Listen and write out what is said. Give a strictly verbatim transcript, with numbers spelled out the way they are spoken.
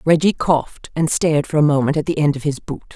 Reggie coughed and stared for a moment at the end of his boot.